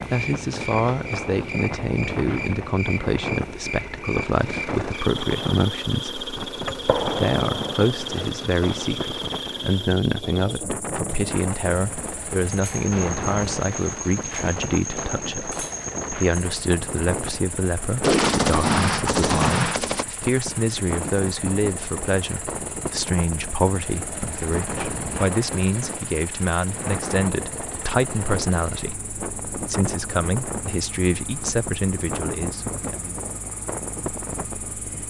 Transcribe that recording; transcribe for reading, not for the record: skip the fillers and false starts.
That is as far as they can attain to in the contemplation of the spectacle of life with appropriate emotions. They are close to his very secret, and know nothing of it. For pity and terror, there is nothing in the entire cycle of Greek tragedy to touch it. He understood the leprosy of the leper, the darkness of the blind, the fierce misery of those who live for pleasure, the strange poverty of the rich. By this means, he gave to man an extended, Titan personality. Since his coming, the history of each separate individual is, what can be